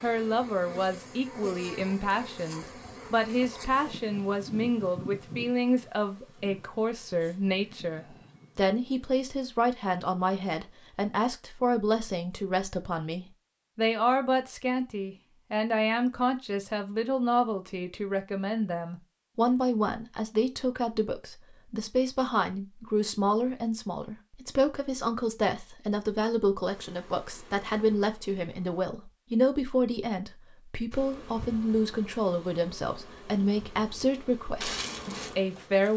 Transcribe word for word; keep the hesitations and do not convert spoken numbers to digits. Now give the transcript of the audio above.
Her lover was equally impassioned, but his passion was mingled with feelings of a coarser nature. Then he placed his right hand on my head, and asked for a blessing to rest upon me. They are but scanty, and I am conscious have little novelty to recommend them. One by one, as they took out the books, the space behind grew smaller and smaller. It spoke of his uncle's death and of the valuable collection of books that had been left to him in the will. You know, before the end, people often lose control over themselves and make absurd requests. A farewell